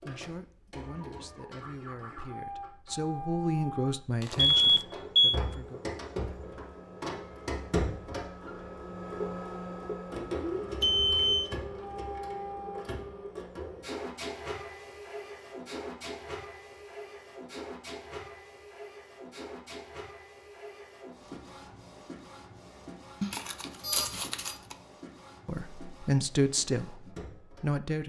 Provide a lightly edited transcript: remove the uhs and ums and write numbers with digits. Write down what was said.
In short, the wonders that everywhere appeared so wholly engrossed my attention that I forgot. And stood still, not doubting.